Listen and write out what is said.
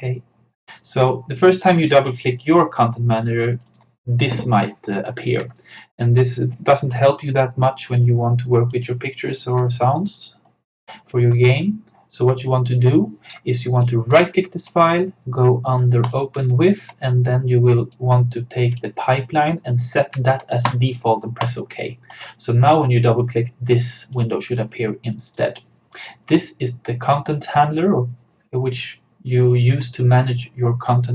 Okay, so the first time you double click your content manager, this might appear, and this doesn't help you that much when you want to work with your pictures or sounds for your game. So what you want to do is you want to right click this file, go under open with, and then you will want to take the pipeline and set that as default and press OK. So now when you double click, this window should appear instead. This is the content handler, which you use to manage your content